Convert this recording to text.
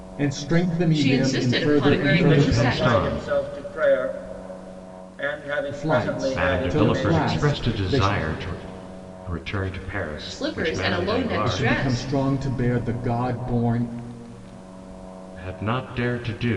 and strengthen me them in further himself to prayer, and having presently had a developer expressed a desire to return to Paris. Slippers and a low-neck dress. Become strong to bear the God-born. Had not dared to do.